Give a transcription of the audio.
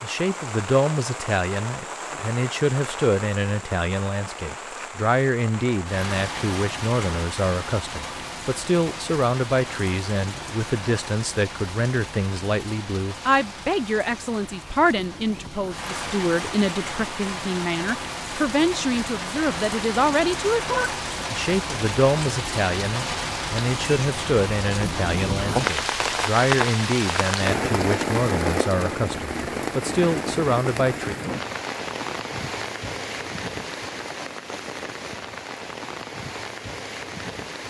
The shape of the dome was Italian, and it should have stood in an Italian landscape, drier indeed than that to which northerners are accustomed, but still surrounded by trees and with a distance that could render things lightly blue. "I beg your Excellency's pardon," interposed the steward in a deprecating manner, "for venturing to observe that it is already 2 o'clock. The shape of the dome was Italian, and it should have stood in an Italian landscape, drier indeed than that to which northerners are accustomed, but still surrounded by trees."